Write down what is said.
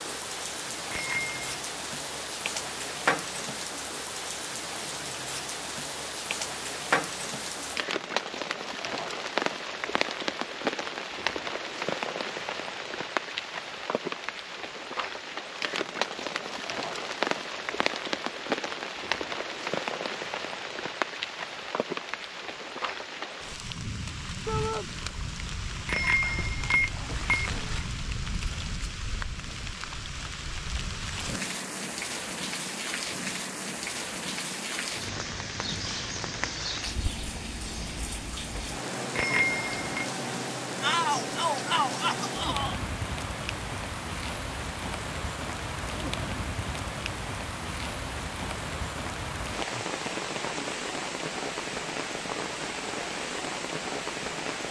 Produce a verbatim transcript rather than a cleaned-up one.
(no speech)